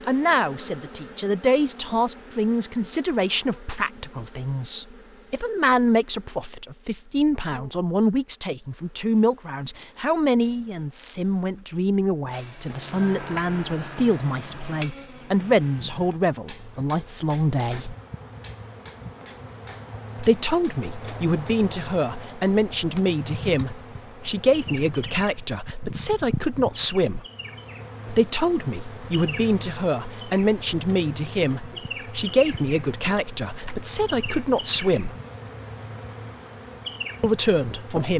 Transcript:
"And now," said the teacher, "the day's task brings Consideration of practical things. If a man makes a profit of £15 on 1 week's taking from 2 milk rounds, how many—" And Sim went dreaming away to the sunlit lands where the field mice play, and wrens hold revel the livelong day. "They told me you had been to her, and mentioned me to him. She gave me a good character, but said I could not swim. They told me you had been to her, and mentioned me to him. She gave me a good character, but said I could not swim." Returned from him.